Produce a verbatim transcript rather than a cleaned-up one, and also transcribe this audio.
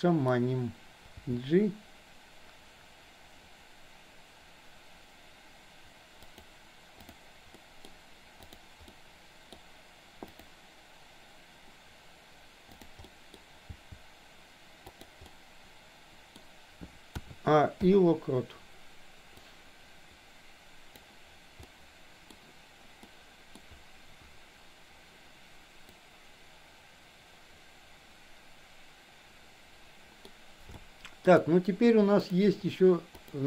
Шаманим. G. А, и локрот. Так, ну теперь у нас есть еще